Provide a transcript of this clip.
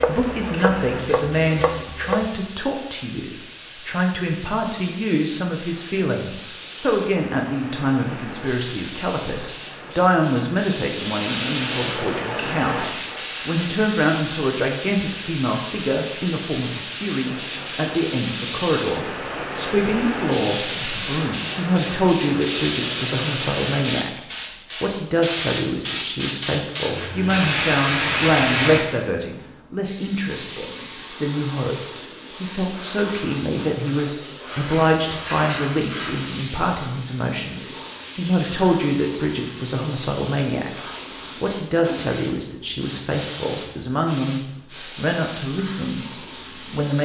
A book is nothing but the man trying to talk to you, trying to impart to you some of his feelings. So again, at the time of the conspiracy of Callippus, Dion was meditating one evening before the porch of his house, when he turned round and saw a gigantic female figure, in the form of a Fury, at the end of the corridor, sweeping the floor with a broom. He might have told you that Bridget was a homicidal maniac. What he does tell you is that she is faithful. You may have found Lamb less diverting, less interesting than you hoped. He felt so keenly that he was obliged to find relief in imparting his emotions. He might have told you that Bridget was a homicidal maniac. What he does tell you is that she was faithful, because among them ran up to listen when the